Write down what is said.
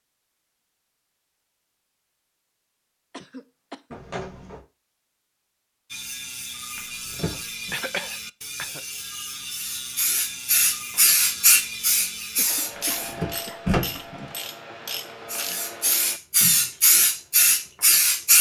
(no speech)